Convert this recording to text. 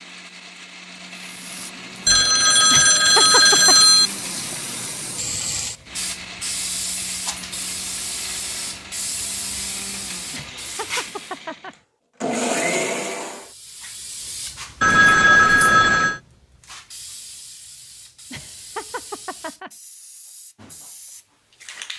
(no speech)